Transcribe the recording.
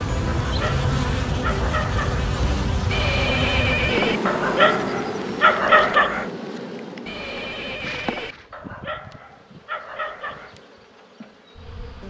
(no speech)